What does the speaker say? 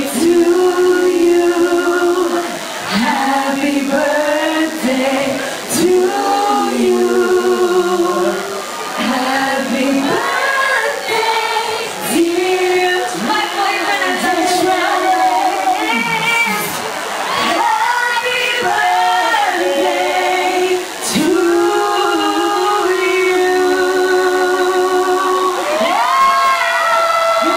(no speech)